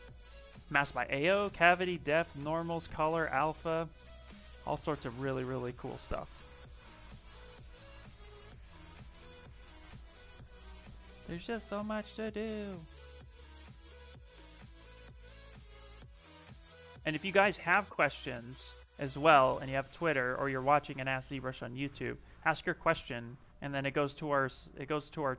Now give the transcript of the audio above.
Masked by AO, Cavity, Depth, Normals, Color, Alpha. All sorts of really, really cool stuff. There's just so much to do. And if you guys have questions as well, and you have Twitter, or you're watching an Ask ZBrush on YouTube, ask your question, and then it goes to our